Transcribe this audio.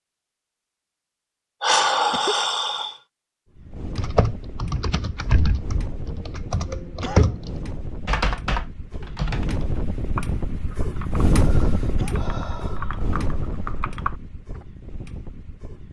(no speech)